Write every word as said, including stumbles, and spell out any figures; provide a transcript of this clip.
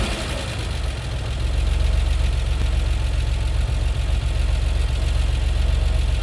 (no speech)